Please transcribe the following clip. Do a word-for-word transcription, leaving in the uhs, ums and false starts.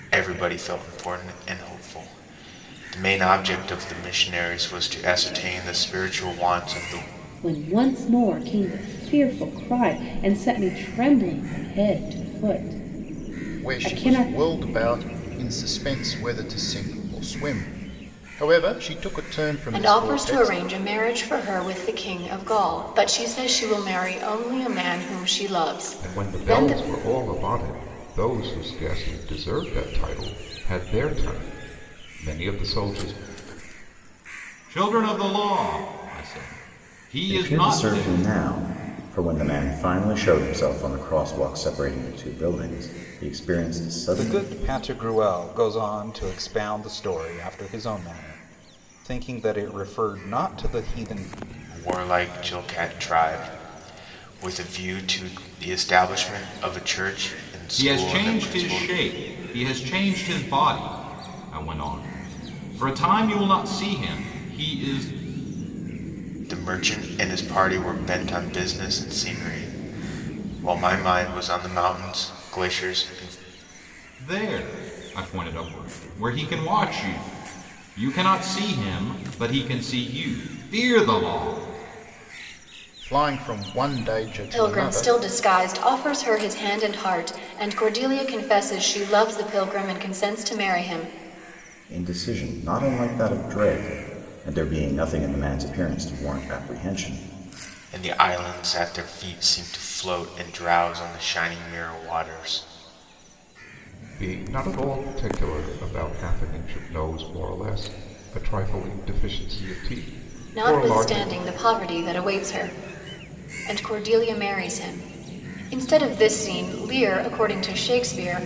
Everybody felt important and hopeful. The main object of the missionaries was to ascertain the spiritual wants of the... When once more came the fearful cry, and set me trembling from head to foot. Where she I cannot... was whirled about in suspense whether to sink or swim. However, she took a turn from and this offers vortex to arrange a marriage for her with the King of Gaul, but she says she will marry only a man whom she loves. And when the bells the... were all allotted, those who scarcely deserved that title had their turn. Many of the soldiers... Children of the law, I said. He is not certainly now, for when the man finally showed himself on the crosswalk separating the two buildings, he experienced a sudden... The good Pantagruel goes on to expound the story after his own manner, thinking that it referred not to the heathen warlike Chilkat tribe, with a view to the establishment of a church and school. He has changed his shape. He has changed his body, I went on. For a time you will not see him. He is... The merchant and his party were bent on business and scenery, while my mind was on the mountains, glaciers, and... There, I pointed upward, where he can watch you. You cannot see him, but he can see you. Fear the law. Flying from one danger to Pilgrim, another... still disguised, offers her his hand and heart, and Cordelia confesses she loves the pilgrim and consents to marry him. Indecision, not unlike that of dread, and there being nothing in the man's appearance to warrant apprehension. And the islands at their feet seemed to float and drowse on the shining mirror waters. Being not at all particular about half an inch of nose, more or less, a trifling deficiency of teeth. Notwithstanding the poverty that awaits her. And Cordelia marries him. Instead of this scene, Lear, according to Shakespeare,